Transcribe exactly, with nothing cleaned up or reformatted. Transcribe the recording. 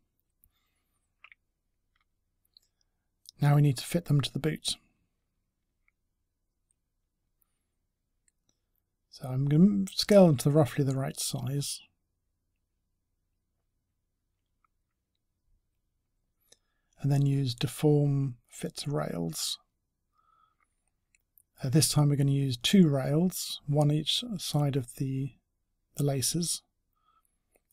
Now we need to fit them to the boot. So I'm going to scale them to roughly the right size. And then use deform fit to rails. Uh, this time we're going to use two rails, one each side of the, the laces.